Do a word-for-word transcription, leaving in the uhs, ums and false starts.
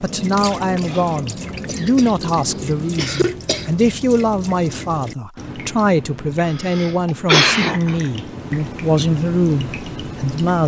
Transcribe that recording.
But now I am gone. Do not ask the reason, and if you love my father, try to prevent anyone from seeking me. He was in the room, and now